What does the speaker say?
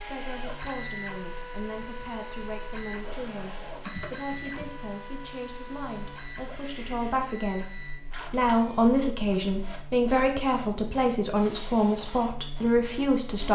Pegasus paused a moment and then prepared to rake the money to him, but as he did so he changed his mind and pushed it all back again, now on this occasion being very careful to place it on its former spot and refused to stop